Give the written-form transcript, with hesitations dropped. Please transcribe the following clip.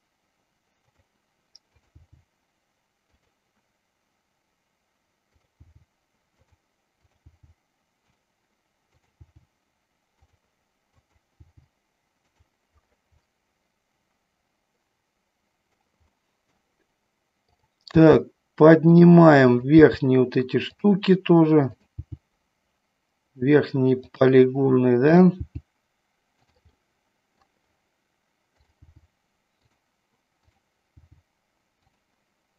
Так, поднимаем верхние вот эти штуки тоже. Верхние полигоны, да?